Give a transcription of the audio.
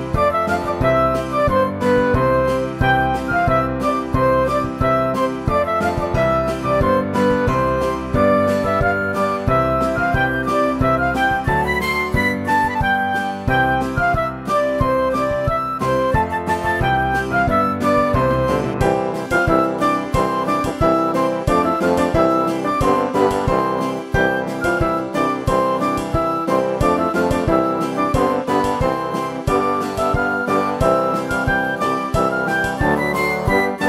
(no speech)